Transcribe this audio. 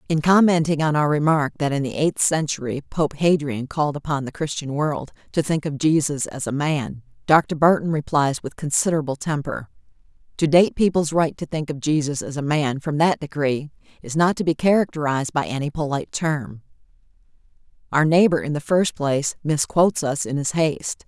In commenting on our remark that in the 8th century Pope Hadrian called upon the Christian world to think of Jesus as a man, Dr. Burton replies with considerable temper. To date people's right to think of Jesus as a man from that decree is not to be characterized by any polite term. Our neighbor in the first place misquotes us in his haste.